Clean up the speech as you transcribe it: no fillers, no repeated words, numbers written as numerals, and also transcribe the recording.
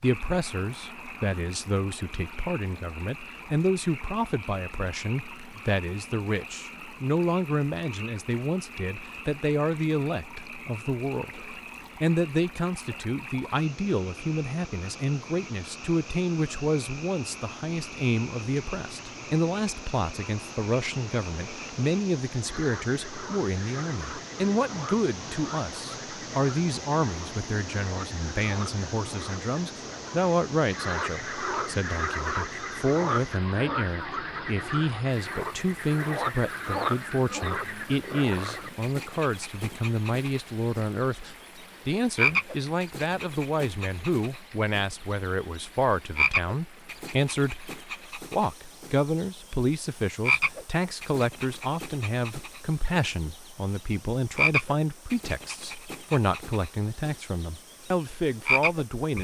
The oppressors, that is, those who take part in government, and those who profit by oppression, that is, the rich, no longer imagine, as they once did, that they are the elect of the world, and that they constitute the ideal of human happiness and greatness, to attain which was once the highest aim of the oppressed. In the last plots against the Russian government, many of the conspirators were in the army. And what good to us are these armies with their generals and bands and horses and drums? Thou art right, Sancho, said Don Quixote, for with a knight-errant, if he has but 2 fingers' breadth of good fortune, it is on the cards to become the mightiest lord on earth. The answer is like that of the wise man who, when asked whether it was far to the town, answered, "Walk. Governors, police officials, tax collectors often have compassion on the people and try to find pretexts for not collecting the tax from them. Wild fig for all the duennas